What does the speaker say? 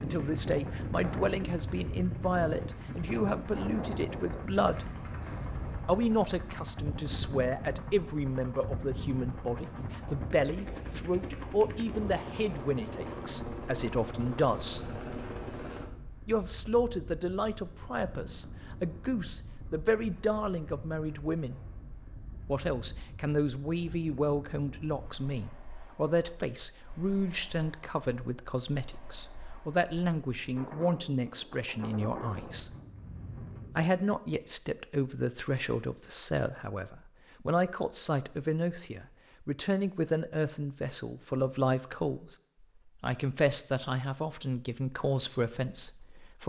Until this day, my dwelling has been inviolate, and you have polluted it with blood. Are we not accustomed to swear at every member of the human body, the belly, throat, or even the head when it aches, as it often does? You have slaughtered the delight of Priapus, a goose, the very darling of married women. What else can those wavy, well-combed locks mean, or that face rouged and covered with cosmetics, or that languishing, wanton expression in your eyes? I had not yet stepped over the threshold of the cell, however, when I caught sight of Enothea, returning with an earthen vessel full of live coals. I confess that I have often given cause for offence,